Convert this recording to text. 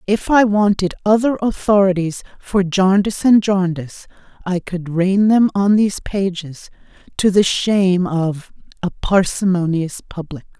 If I wanted other authorities for jaundice and jaundice, I could rain them on these pages, to the shame of a parsimonious public.